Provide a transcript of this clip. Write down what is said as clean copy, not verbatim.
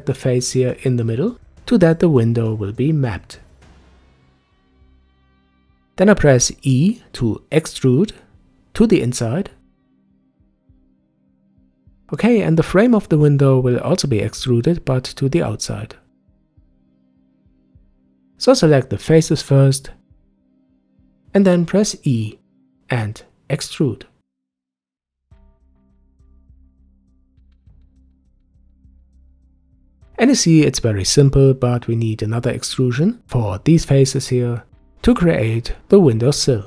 the face here in the middle to that the window will be mapped. Then I press E to extrude to the inside. Okay, and the frame of the window will also be extruded, but to the outside. So select the faces first, and then press E and extrude. And you see it's very simple, but we need another extrusion for these faces here to create the windowsill.